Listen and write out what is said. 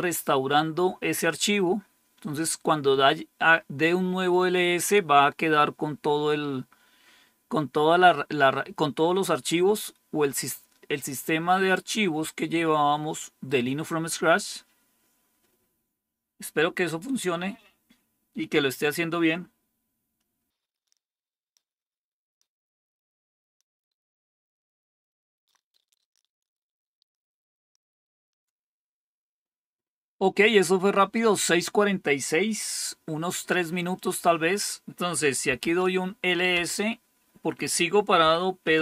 restaurando ese archivo. Entonces cuando dé un nuevo ls va a quedar con todo con todos los archivos, o el sistema de archivos que llevábamos de Linux from Scratch. Espero que eso funcione y que lo esté haciendo bien. Ok, eso fue rápido, 6:46, unos 3 minutos tal vez. Entonces, si aquí doy un ls, porque sigo parado,